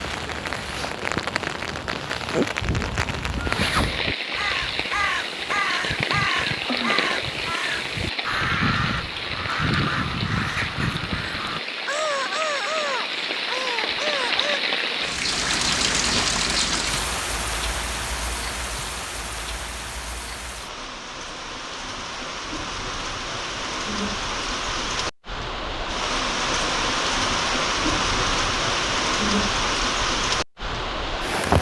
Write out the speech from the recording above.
(no speech)